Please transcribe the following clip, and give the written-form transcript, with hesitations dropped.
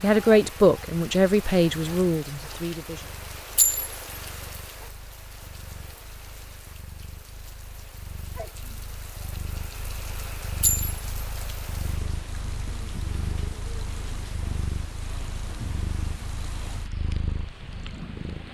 He had a great book in which every page was ruled into 3 divisions.